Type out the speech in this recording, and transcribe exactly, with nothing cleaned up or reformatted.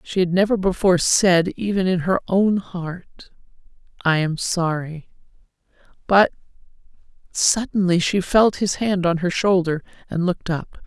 She had never before said, even in her own heart, "I am sorry." But suddenly she felt his hand on her shoulder and looked up.